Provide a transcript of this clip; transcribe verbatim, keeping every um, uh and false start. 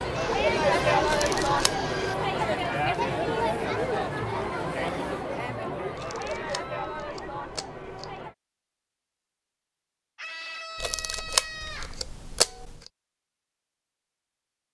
(no speech)